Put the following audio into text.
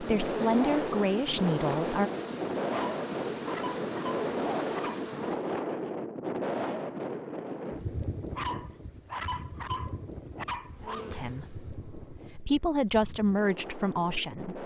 Their slender, grayish needles are People had just emerged from Auschwitz.